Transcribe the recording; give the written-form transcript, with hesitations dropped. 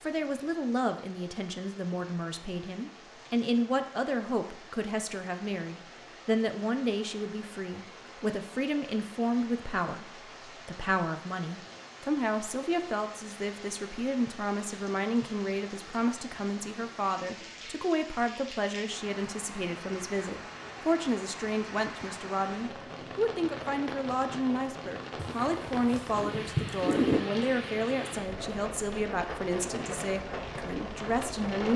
for there was little love in the attentions the Mortimers paid him, and in what other hope could Hester have married than that one day she would be free, with a freedom informed with power, the power of money. Somehow, Sylvia felt as if this repeated promise of reminding Kinraid of his promise to come and see her father took away part of the pleasure she had anticipated from his visit. Fortune is a strange wench, Mr. Rodman. Who would think of finding her lodged in an iceberg? Molly Corney followed her to the door, and when they were fairly outside, she held Sylvia back for an instant to say, dressed in her new